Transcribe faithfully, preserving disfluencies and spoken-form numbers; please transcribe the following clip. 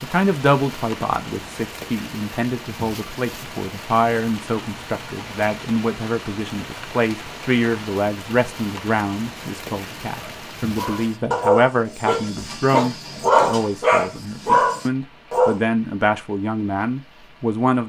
A kind of double tripod with six feet intended to hold a plate for the fire and so constructed that in whatever position it is placed, three of the legs resting the ground is called a cat, from the belief that however a cat may be thrown, it always falls on her feet. But then a bashful young man was one of